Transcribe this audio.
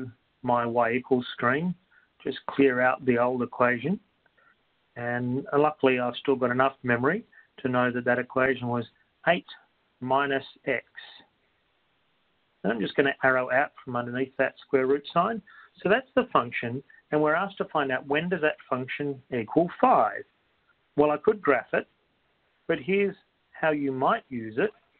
my Y equals screen, just clear out the old equation. And luckily I've still got enough memory to know that that equation was 8 minus x. And I'm just going to arrow out from underneath that square root sign. So that's the function, and we're asked to find out when does that function equal 5. Well, I could graph it, but here's how you might use it